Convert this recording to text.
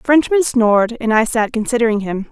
Frenchman snored, and I sat considering him.